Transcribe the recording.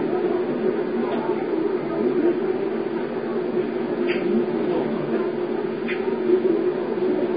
(no speech)